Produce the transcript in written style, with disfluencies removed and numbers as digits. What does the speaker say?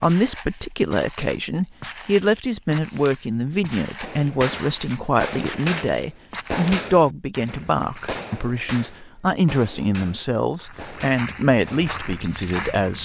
On this particular occasion, he had left his men at work in the vineyard, and was resting quietly at midday, when his dog began to bark. Apparitions are interesting in themselves, and may at least be considered as